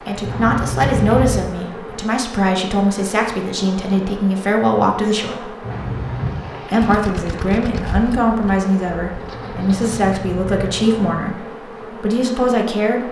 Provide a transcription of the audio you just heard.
and took not the slightest notice of me. To my surprise, she told Mrs. Saxby that she intended taking a farewell walk to the shore. Aunt Martha was as grim and uncompromising as ever, and Mrs. Saxby looked like a chief mourner. But do you suppose I cared?